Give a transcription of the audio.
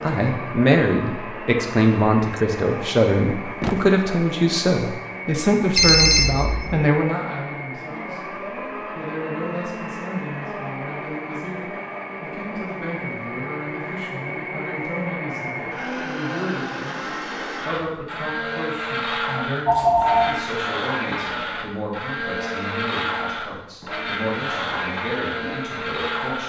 "I married," exclaimed Monte Cristo, shuddering. "Who could have told you so?" "They sent their servants about, and they were not idle themselves, for they were no less concerned in this matter than the vizir. They came to the banquet border, and the fishermen, having thrown in his net, the majority of them held up a plump purse in very All social organisms, the more complex and varied as parts, the more intricate and varied the interplay of culture